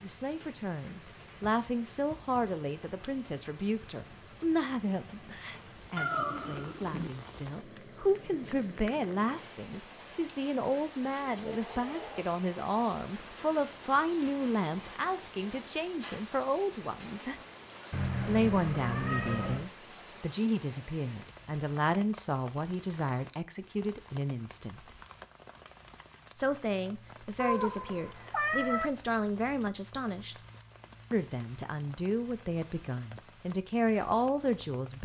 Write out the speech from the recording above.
The slave returned, laughing so heartily that the princess rebuked her. "Madam," answered the slave, laughing still, "who can forbear laughing to see an old man with a basket on his arm, full of fine new lamps, asking to change them for old ones?" "Lay one down immediately." The genie disappeared, and Aladdin saw what he desired executed in an instant. So saying, the fairy disappeared, leaving Prince Darling very much astonished. He ordered them to undo what they had begun, and to carry all their jewels